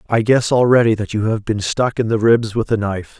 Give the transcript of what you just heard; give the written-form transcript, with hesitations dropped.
I guess already that you have been stuck in the ribs with a knife.